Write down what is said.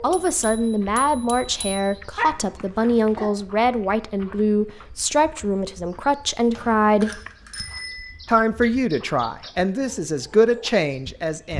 All of a sudden, the Mad March Hare caught up the bunny uncle's red, white, and blue striped rheumatism crutch and cried, "Time for you to try, and this is as good a change as any."